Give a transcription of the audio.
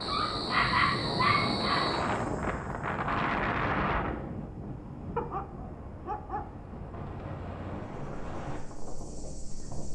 (no speech)